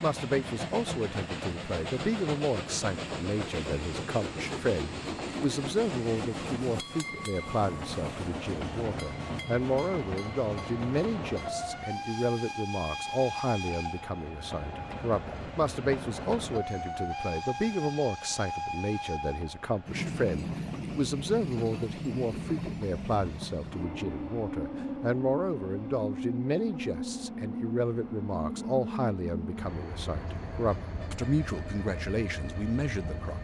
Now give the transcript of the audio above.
Master Bates was also attentive to the play, but being of a more excitable nature than his accomplished friend, it was observable that he more frequently applied himself to the gin and water, and moreover indulged in many jests and irrelevant remarks, all highly unbecoming of scientific rubber. Master Bates was also attentive to the play, but being of a more excitable nature than his accomplished friend, it was observable that he more frequently applied himself to the gin and water, and moreover indulged in many jests and irrelevant remarks, all highly unbecoming of scientific rubber. After mutual congratulations, we measured the crop.